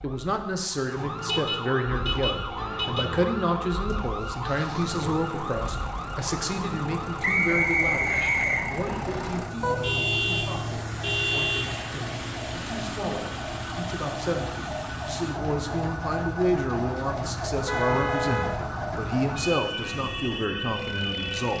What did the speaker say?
It was not necessary to make the steps very near together, and by cutting notches in the poles and tying pieces of rope across, I succeeded in making two very good ladders, one 15 feet by two top boards, one from each pin, and two smaller ones, each about 7 feet. Most of the boys feel inclined to wager a little on the success of our representative, but he himself does not feel very confident of the result.